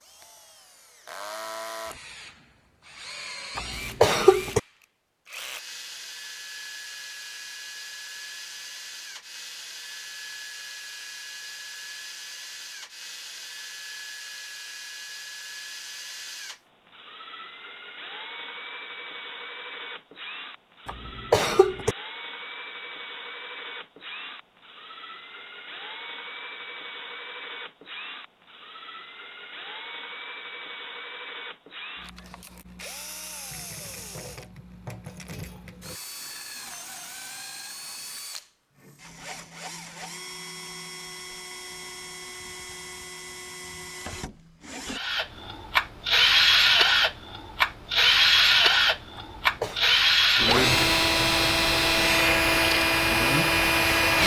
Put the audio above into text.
(no speech)